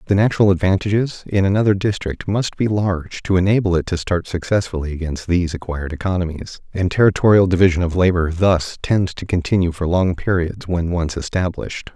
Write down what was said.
The natural advantages in another district must be large to enable it to start successfully against these acquired economies, and territorial division of labor thus tends to continue for long periods when once established.